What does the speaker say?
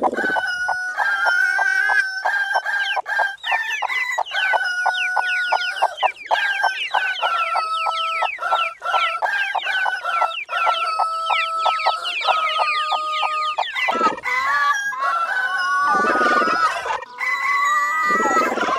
(no speech)